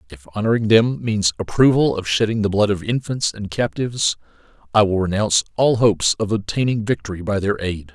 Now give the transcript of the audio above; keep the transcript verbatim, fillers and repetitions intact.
If honoring them means approval of shedding the blood of infants and captives, I will renounce all hopes of obtaining victory by their aid.